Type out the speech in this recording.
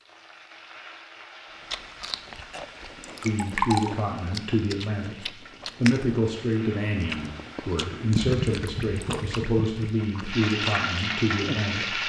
the department 2 the Atlantic, the mythical Strait of Anian, were in search of the strait that was supposed to lead through the continent to the Atlantic.